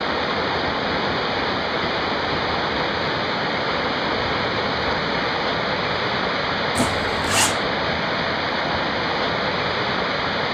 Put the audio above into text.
(no speech)